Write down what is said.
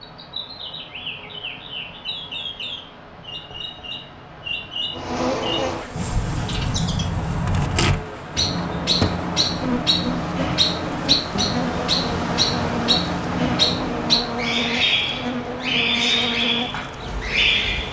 (no speech)